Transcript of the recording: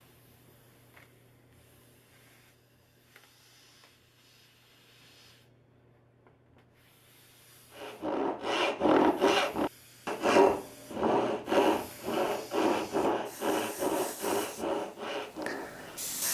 (no speech)